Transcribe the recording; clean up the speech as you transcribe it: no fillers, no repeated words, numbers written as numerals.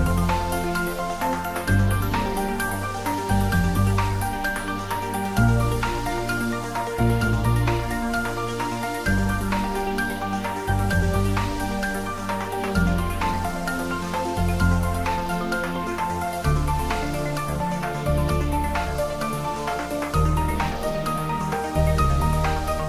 (no speech)